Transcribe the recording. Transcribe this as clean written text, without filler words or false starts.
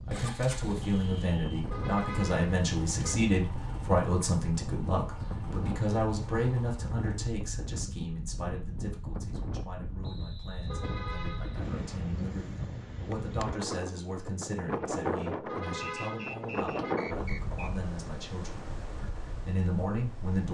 I confessed to a feeling of vanity, not because I eventually succeeded, for I owed something to good luck, but because I was brave enough to undertake such a scheme in spite of the difficulties which might have ruined my plans and prevented my ever attaining liberty. But what the doctor says is worth considering, said he, and I shall tell them all about it, and I look upon them as my children. And in the morning, when the